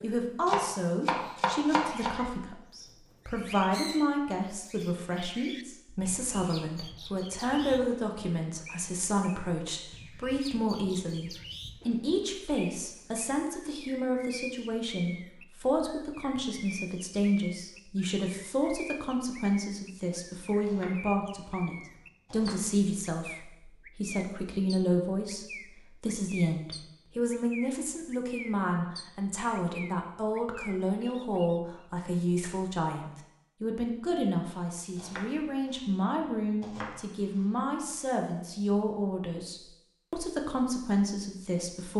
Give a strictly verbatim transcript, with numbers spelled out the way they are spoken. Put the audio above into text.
You have also, she looked to the coffee cups, provided my guests with refreshments. Mister Sutherland, who had turned over the document as his son approached, breathed more easily. In each face, a sense of the humour of the situation fought with the consciousness of its dangers. You should have thought of the consequences of this before you embarked upon it. Don't deceive yourself, he said quickly in a low voice. This is the end. He was a magnificent-looking man and towered in that old colonial hall like a youthful giant. You had been good enough, I see, to rearrange my room to give my servants your orders. What of the consequences of this before